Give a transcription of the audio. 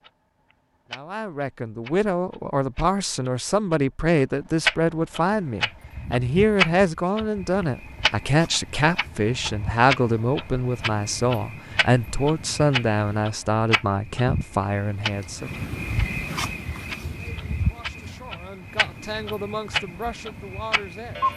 Now I reckon the widow or the parson or somebody prayed that this bread would find me, and here it has gone and done it. I catched a catfish and haggled him open with my saw, and towards sundown I started my campfire and had some. Washed ashore and got tangled amongst the brush at the water's edge.